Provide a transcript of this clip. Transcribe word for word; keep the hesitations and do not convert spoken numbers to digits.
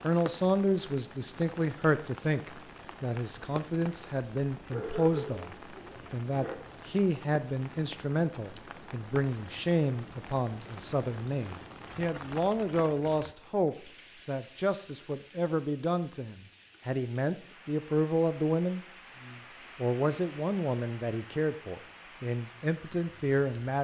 Colonel Saunders was distinctly hurt to think that his confidence had been imposed on, and that he had been instrumental in bringing shame upon the Southern Maine. He had long ago lost hope that justice would ever be done to him. Had he meant the approval of the women? Or was it one woman that he cared for? In impotent fear and mad